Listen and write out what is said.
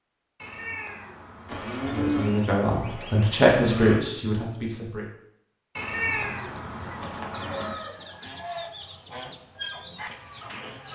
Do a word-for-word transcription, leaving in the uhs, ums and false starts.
And it's moving very well. And to check her spirit, she would have to be separate.